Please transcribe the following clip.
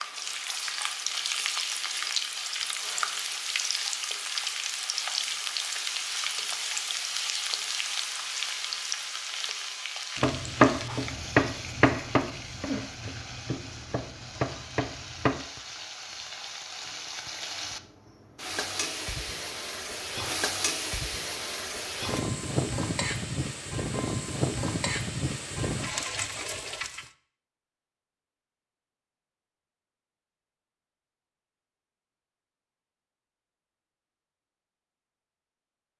(no speech)